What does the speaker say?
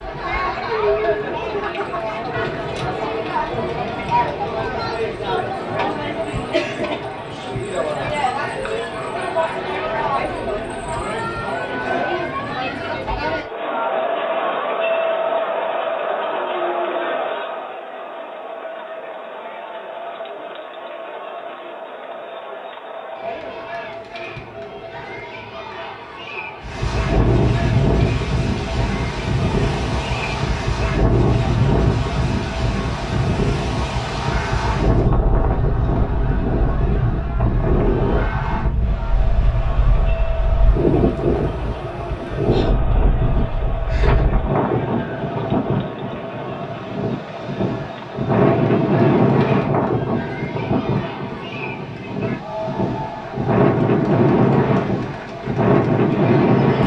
(no speech)